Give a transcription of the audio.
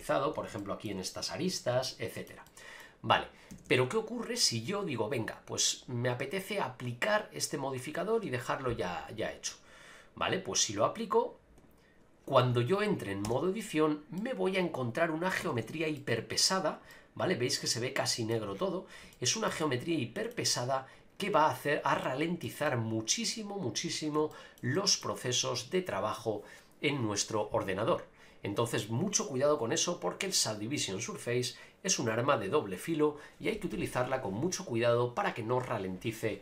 por ejemplo aquí en estas aristas, etcétera. Vale, pero ¿qué ocurre si yo digo, venga, pues me apetece aplicar este modificador y dejarlo ya hecho? Vale, pues si lo aplico, cuando yo entre en modo edición me voy a encontrar una geometría hiperpesada, ¿vale? Veis que se ve casi negro todo. Es una geometría hiperpesada que va a ralentizar muchísimo los procesos de trabajo en nuestro ordenador. Entonces, mucho cuidado con eso porque el Subdivision Surface es un arma de doble filo y hay que utilizarla con mucho cuidado para que no ralentice